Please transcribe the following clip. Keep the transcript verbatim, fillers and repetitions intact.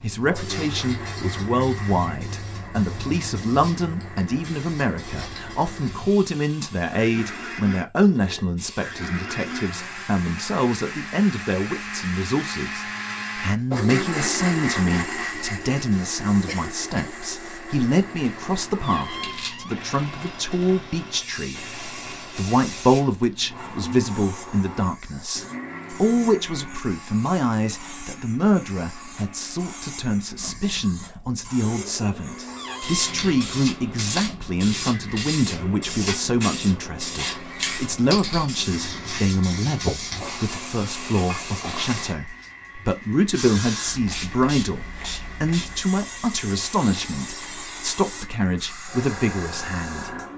His reputation was worldwide, and the police of London and even of America often called him in to their aid when their own national inspectors and detectives found themselves at the end of their wits and resources. And, making a sign to me to deaden the sound of my steps, he led me across the park to the trunk of a tall beech tree, the white bole of which was visible in the darkness. All which was a proof in my eyes that the murderer had sought to turn suspicion onto the old servant. This tree grew exactly in front of the window in which we were so much interested, its lower branches being on a level with the first floor of the chateau. But Rouletabille had seized the bridle, and to my utter astonishment, stopped the carriage with a vigorous hand.